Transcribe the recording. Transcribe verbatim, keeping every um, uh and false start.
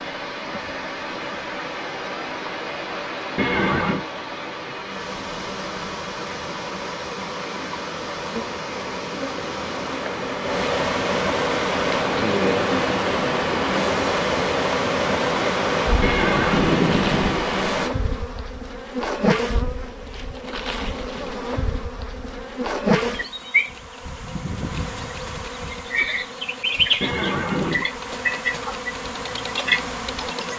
(no speech)